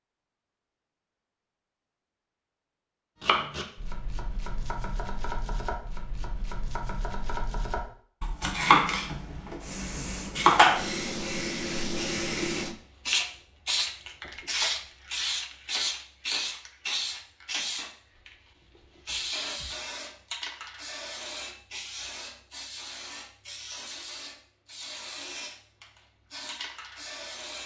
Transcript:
(no speech)